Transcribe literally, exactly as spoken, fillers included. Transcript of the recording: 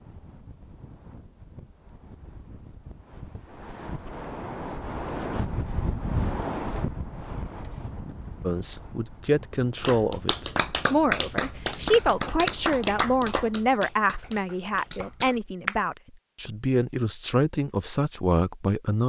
would get control of it. Moreover, she felt quite sure that Lawrence would never ask Maggie Hatfield anything about it. Should be an illustrating of such work by another.